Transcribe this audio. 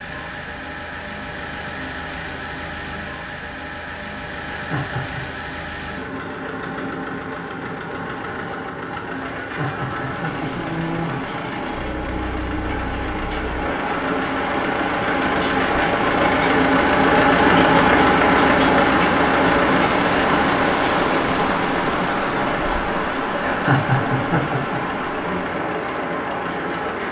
(no speech)